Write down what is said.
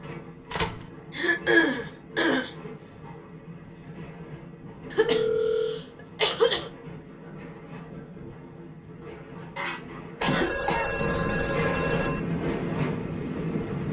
(no speech)